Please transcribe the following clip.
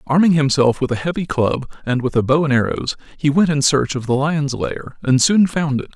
Arming himself with a heavy club and with a bow and arrows, he went in search of the lion's lair and soon found it.